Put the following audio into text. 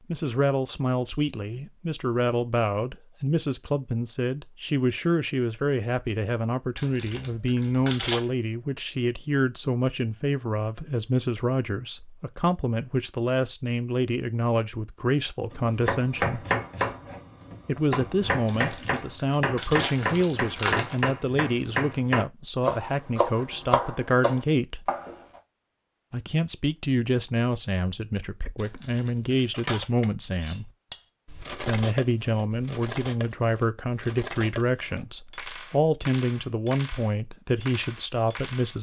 Mrs. Rattle smiled sweetly, Mr. Rattle bowed, and Mrs. Clubman said she was sure she was very happy to have an opportunity of being known to a lady which she had heard so much in favor of as Mrs. Rogers, a compliment which the last named lady acknowledged with graceful condescension. It was at this moment that the sound of approaching wheels was heard, and that the ladies, looking up, saw a hackney coach stop at the garden gate. "I can't speak to you just now, Sam," said Mr. Pickwick. "I am engaged at this moment, Sam." Then the heavy gentlemen were giving the driver contradictory directions, all tending to the one point that he should stop at Mrs.